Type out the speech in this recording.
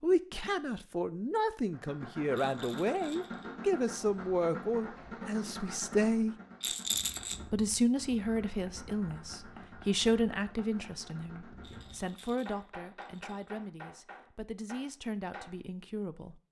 We cannot for nothing come here and away. Give us some work, or else we stay. But as soon as he heard of his illness, he showed an active interest in him, sent for a doctor and tried remedies, but the disease turned out to be incurable.